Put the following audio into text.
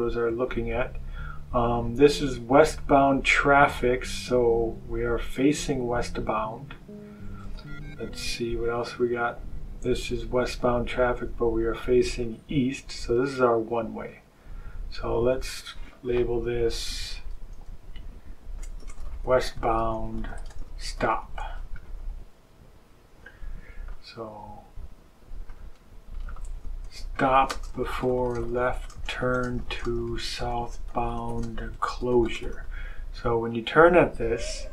are looking at. This is westbound traffic, so we are facing westbound. Let's see what else we got. This is westbound traffic, but we are facing east, so this is our one-way. So let's label this westbound stop. So stop before left turn to southbound closure. So when you turn at this,